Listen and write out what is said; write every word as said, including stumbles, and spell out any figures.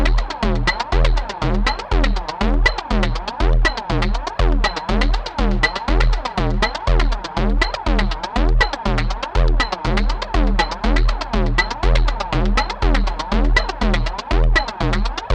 (no speech)